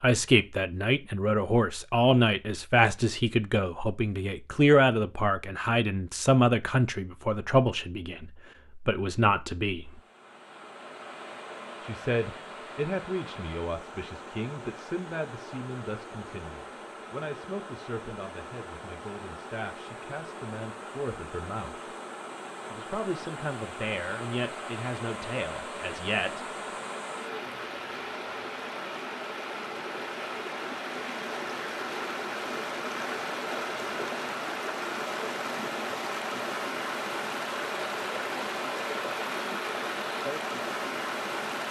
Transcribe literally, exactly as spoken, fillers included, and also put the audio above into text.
I escaped that night and rode a horse all night as fast as he could go, hoping to get clear out of the park and hide in some other country before the trouble should begin. But it was not to be. She said, "It hath reached me, O auspicious king, that Sinbad the seaman thus continued. When I smote the serpent on the head with my golden staff, she cast the man forth of her mouth." It was probably some kind of a bear, and yet it has no tail, as yet.